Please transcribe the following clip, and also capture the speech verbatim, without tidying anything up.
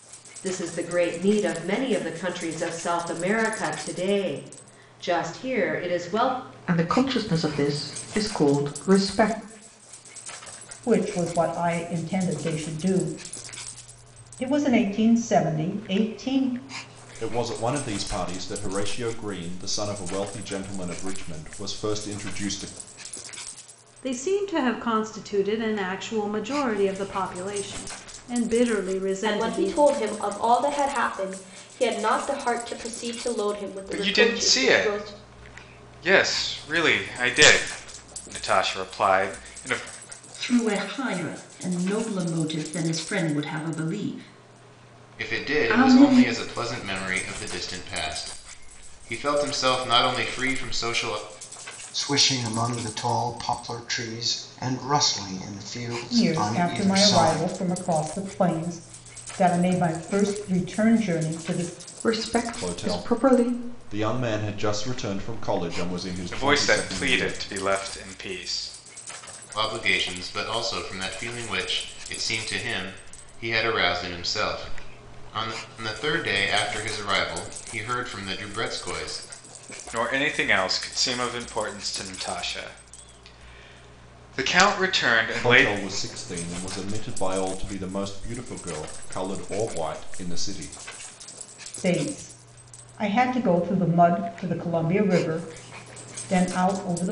This is the great need of many of the countries of South America today. Just here, it is well... And the consciousness of this is called respect. Which was what I intended they should do. It was in eighteen seventy, eighteen... It was at one of these parties that Horatio Green, the son of a wealthy gentleman of Richmond, was first introduced to... They seem to have constituted an actual majority of the population, and bitterly resented... And when he told him of all that had happened, he had not the heart to proceed to load him with the... But you didn't see it. Goes... Yes, really, I did, Natasha replied, in a... Through a higher and nobler motive than his friend would have her believe. If it did, it was only as a pleasant memory of the distant past. He felt himself not only free from social... Swishing among the tall poplar trees and rustling in the fields Years on after my side. Arrival from across the plains, that I made my first return journey to the... Respect hotel. Is properly... The young man had just returned from college and was in his... A voice that pleaded to be left in peace. Obligations, but also from that feeling which, it seemed to him, he had aroused in himself. On the, on the third day after his arrival, he heard from the Drubetskoys. Nor anything else could seem of importance to Natasha. The Count returned and laid... Clotel was sixteen and was admitted by all to be the most beautiful girl, coloured or white, in the city. Days. I had to go through the mud to the Columbia River, then out over the